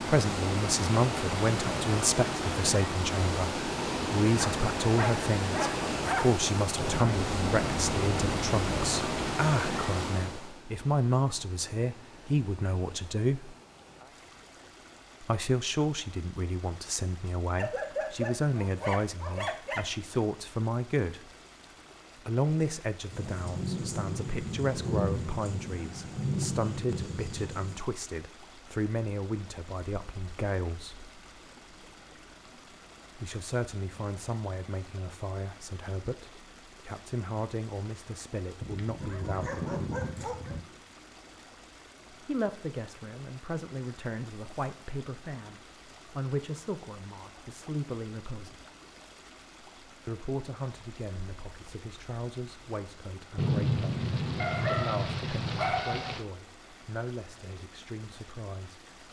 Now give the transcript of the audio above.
Presently Mrs. Mumford went up to inspect the forsaken chamber. Louise had packed all her things. Of course she must have tumbled them recklessly into the trunks. "Ah," cried Nell, "if my master was here, he would know what to do." I feel sure she didn't really want to send me away. She was only advising me, as she thought, for my good. Along this edge of the downs stands a picturesque row of pine trees, stunted, bittered and twisted through many a winter by the upland gales. "We shall certainly find some way of making a fire," said Herbert. "Captain Harding or Mr. Spilett will not be without them." He left the guest room and presently returned with a white paper fan, on which a silkworm moth was sleepily reposing. The reporter hunted again in the pockets of his trousers, waistcoat and greatcoat, but at last took a great joy, no less to his extreme surprise,